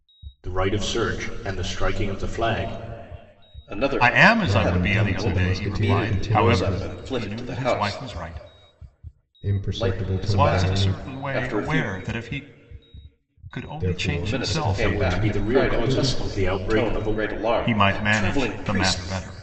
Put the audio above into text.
The right of search and the striking of the flag. Another. I am as I would be able today, he replied. However, flitted to the house. His wife was right. Imperceptible to was in a certain way aware that if he could only change himself to be the real cause of the outbreak of a great alarm, he might manage the matter better.